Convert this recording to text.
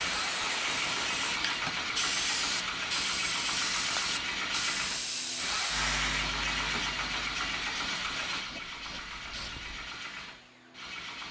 (no speech)